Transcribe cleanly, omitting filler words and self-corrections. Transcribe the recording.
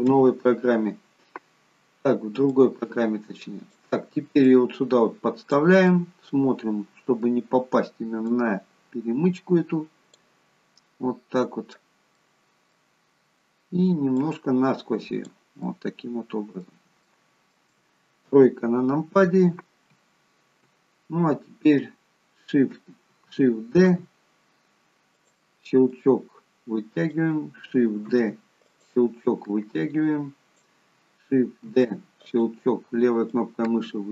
в новой программе. Так, в другой программе точнее. Так, теперь ее вот сюда вот подставляем. Смотрим, чтобы не попасть именно на перемычку эту. Вот так вот. И немножко насквозь ее. Вот таким вот образом. Тройка на нампаде. Ну а теперь Shift-D. Щелчок вытягиваем. Shift-D. Щелчок вытягиваем. Shift-D. Щелчок левой кнопкой мыши